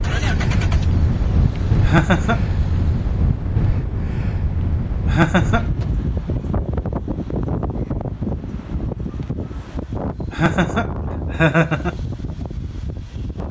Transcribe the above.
(no speech)